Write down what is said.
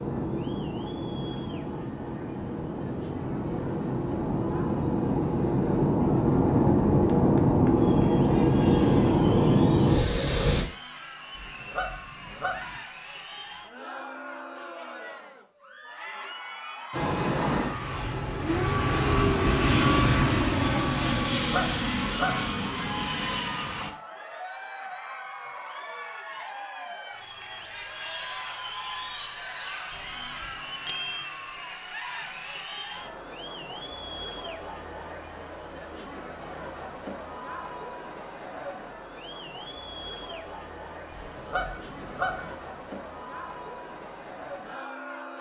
(no speech)